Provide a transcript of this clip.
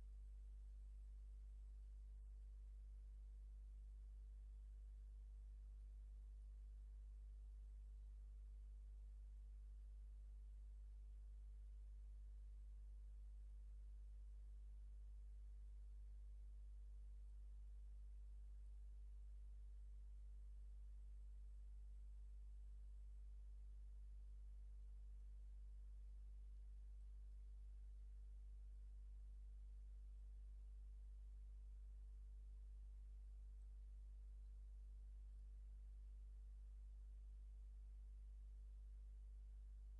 (no speech)